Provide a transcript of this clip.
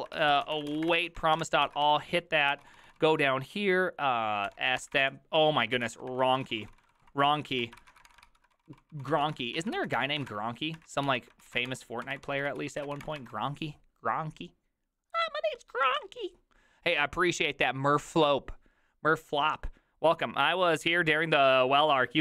await promise.all, hit that, go down here, ask them. Oh my goodness, wrong key. Gronky. Isn't there a guy named Gronky? Some like famous Fortnite player at least at one point. Gronky. Ah, my name's Gronky. Hey, I appreciate that. Murflop. Welcome. I was here during the well arc.